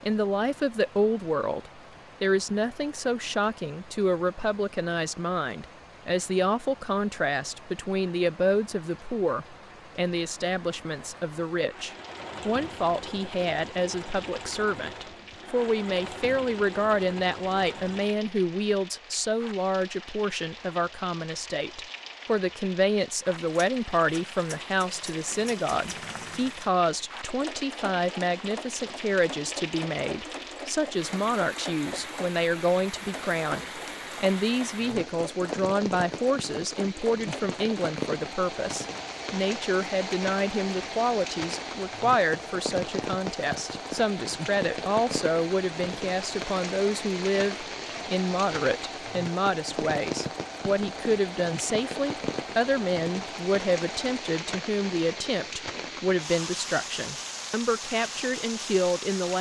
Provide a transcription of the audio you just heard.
In the life of the Old World, there is nothing so shocking to a republicanized mind as the awful contrast between the abodes of the poor and the establishments of the rich. One fault he had as a public servant, for we may fairly regard in that light a man who wields so large a portion of our common estate. For the conveyance of the wedding party from the house to the synagogue, he caused 25 magnificent carriages to be made, such as monarchs use when they are going to be crowned, and these vehicles were drawn by horses imported from England for the purpose. Nature had denied him the qualities required for such a contest. Some discredit also would have been cast upon those who live in moderate and modest ways. What he could have done safely, other men would have attempted, to whom the attempt would have been destruction. Number captured and killed in the